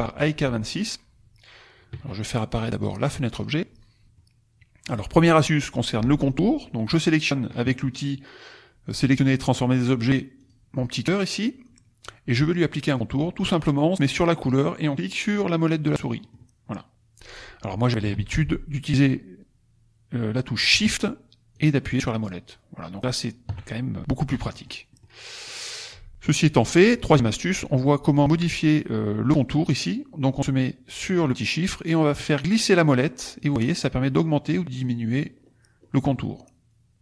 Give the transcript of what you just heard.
par AEK26. Alors je vais faire apparaître d'abord la fenêtre objet. Alors première astuce concerne le contour, donc je sélectionne avec l'outil sélectionner et transformer des objets mon petit cœur ici, et je veux lui appliquer un contour, tout simplement, mais sur la couleur, et on clique sur la molette de la souris. Voilà. Alors moi j'avais l'habitude d'utiliser la touche Shift et d'appuyer sur la molette. Voilà, donc là c'est quand même beaucoup plus pratique. Ceci étant fait, troisième astuce, on voit comment modifier le contour ici. Donc on se met sur le petit chiffre et on va faire glisser la molette, et vous voyez, ça permet d'augmenter ou de diminuer le contour.